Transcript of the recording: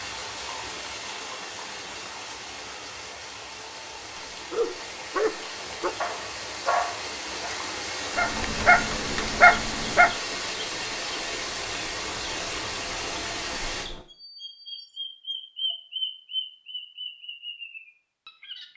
(no speech)